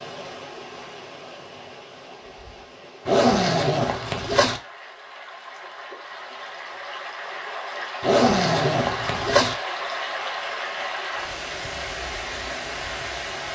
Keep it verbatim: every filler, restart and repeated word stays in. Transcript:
(no speech)